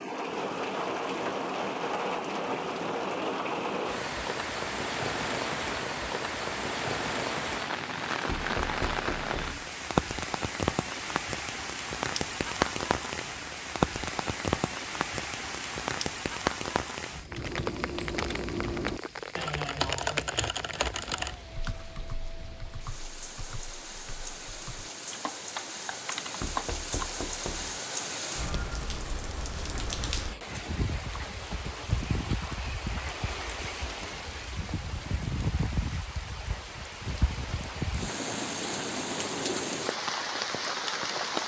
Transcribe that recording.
(no speech)